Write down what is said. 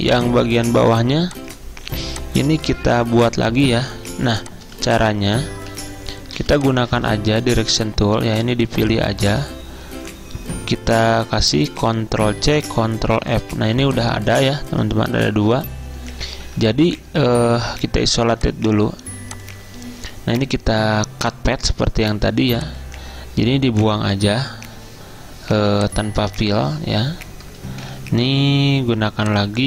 yang bagian bawahnya ini kita buat lagi ya. Nah, caranya kita gunakan aja direction tool ya, ini dipilih aja, kita kasih Ctrl C Ctrl F. Nah, ini udah ada ya teman-teman, ada 2. Jadi kita isolated dulu. Nah, ini kita cut path seperti yang tadi ya. Jadi dibuang aja tanpa fill ya. Ini gunakan lagi